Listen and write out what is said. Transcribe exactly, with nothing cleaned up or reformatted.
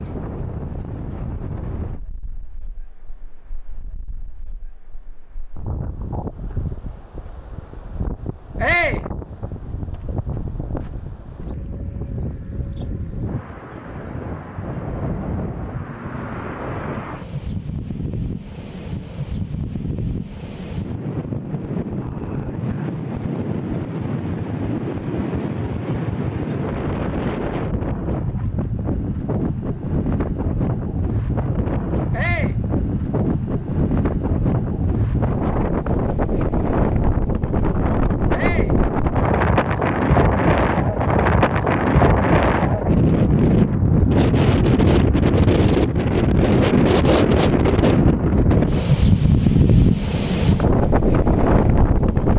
Hey! Hey! Hey!